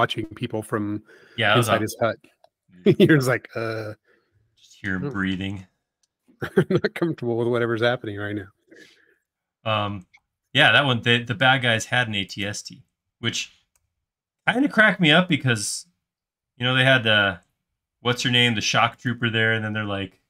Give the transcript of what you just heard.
watching people from inside his hut. You're just like, just hear him breathing. I'm not comfortable with whatever's happening right now. Yeah, that one, the bad guys had an AT-ST, which kind of cracked me up because, you know, they had what's her name, the shock trooper there, and then they're like,